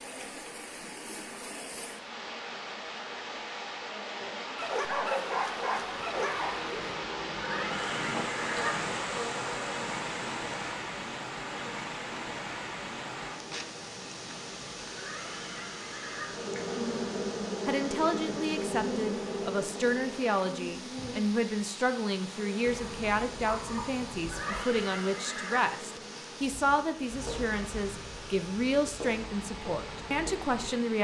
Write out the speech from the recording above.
Had intelligently accepted of a sterner theology, and who had been struggling through years of chaotic doubts and fancies for footing on which to rest, he saw that these assurances give real strength and support. He began to question the reality